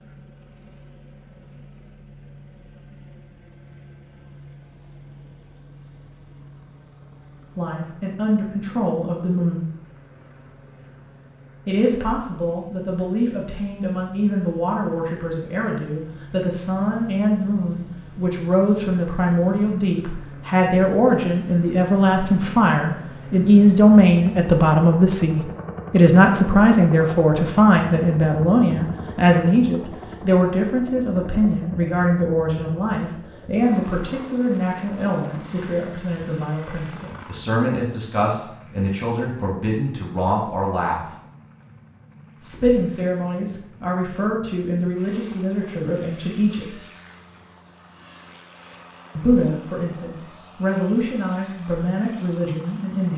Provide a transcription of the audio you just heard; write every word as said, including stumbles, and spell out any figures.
Live and under control of the moon. It is possible that the belief obtained among even the water worshippers of Eridu that the sun and moon, which rose from the primordial deep, had their origin in the everlasting fire in E's domain at the bottom of the sea. It is not surprising, therefore, to find that in Babylonia, as in Egypt, there were differences of opinion regarding the origin of life and the particular natural element which represented the vital principle. The sermon is discussed and the children forbidden to romp or laugh. Spitting ceremonies are referred to in the religious literature of ancient Egypt. Buddha, for instance, revolutionized Brahmanic religion in India.